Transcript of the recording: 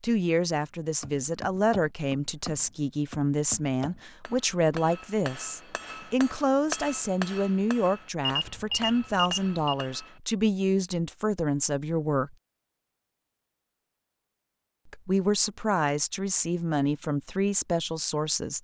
2 years after this visit, a letter came to Tuskegee from this man, which read like this: "Enclosed, I send you a New York draft for $10,000 to be used in furtherance of your work." We were surprised to receive money from 3 special sources